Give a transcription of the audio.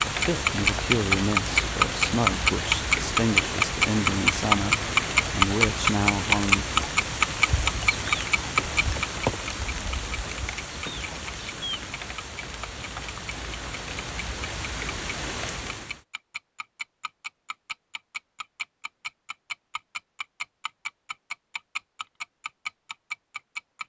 Fifth is a purely immense, or smudge, which extinguishes the engine in summer, and which now hung